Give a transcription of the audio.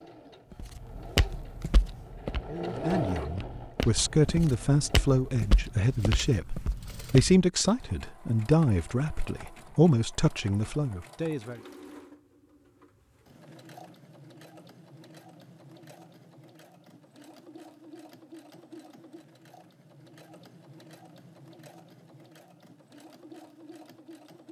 Old and young were skirting the fast flow edge ahead of the ship. They seemed excited and dived rapidly, almost touching the flow. Day is very...